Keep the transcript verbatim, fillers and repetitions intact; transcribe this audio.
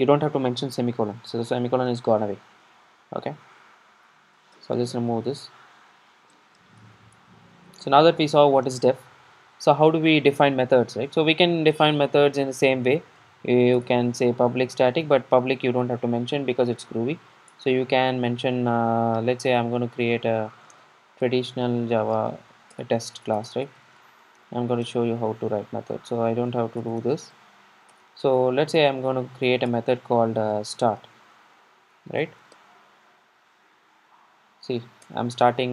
you don't have to mention semicolon, so the semicolon is gone away. Okay, so I'll just remove this. So now that we saw what is def, so how do we define methods, right? So we can define methods in the same way. You can say public static, but public you don't have to mention because it's Groovy. So you can mention, uh, let's say I'm going to create a traditional Java a test class, right? I'm going to show you how to write method, so I don't have to do this. So let's say I'm going to create a method called uh, start, right? See, I'm starting